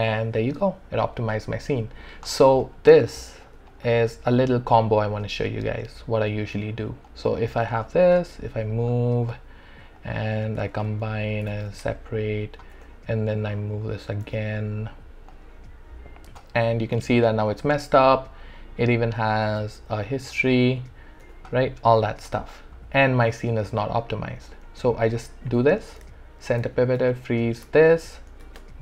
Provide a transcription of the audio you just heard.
and there you go, it optimized my scene. So this is a little combo I want to show you guys what I usually do. So if I have this, if I move and I combine and separate, and then I move this again, and you can see that now it's messed up. It even has a history, right? All that stuff, and my scene is not optimized. So I just do this, center pivoted, freeze this,